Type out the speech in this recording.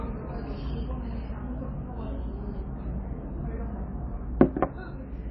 (no speech)